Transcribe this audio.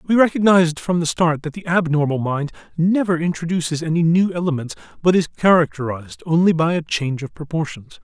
We recognized from the start that the abnormal mind never introduces any new elements, but is characterized only by a change of proportions.